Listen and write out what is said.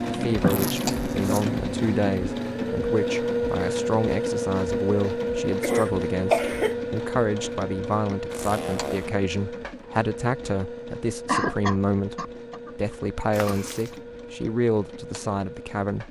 fever which had been on for 2 days, and which, by a strong exercise of will, she had struggled against, encouraged by the violent excitement of the occasion, had attacked her at this supreme moment. Deathly pale and sick, she reeled to the side of the cabin,